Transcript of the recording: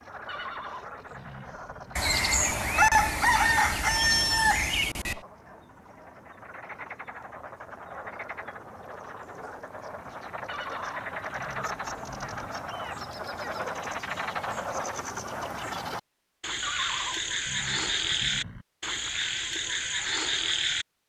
(no speech)